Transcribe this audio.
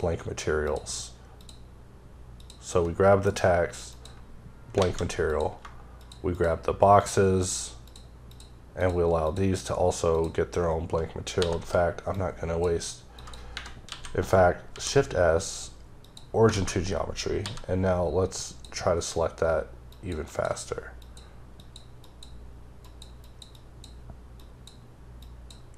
blank materials. So we grab the text, blank material, we grab the boxes, and we allow these to also get their own blank material. In fact, I'm not going to waste. In fact, Shift S, origin to geometry, and now let's try to select that even faster.